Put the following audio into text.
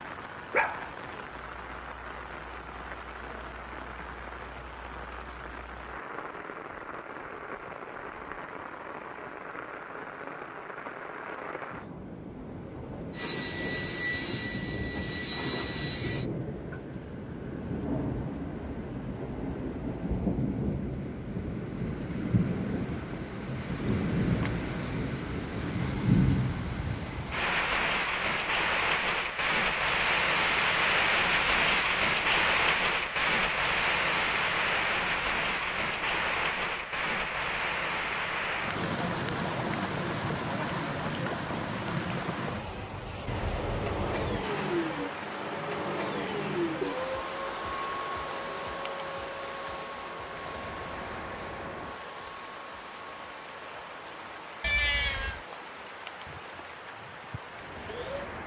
(no speech)